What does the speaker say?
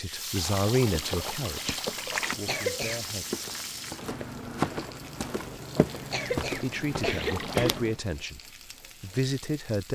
the Tsarina to a carriage, walking bareheaded. He treated her with every attention, visited her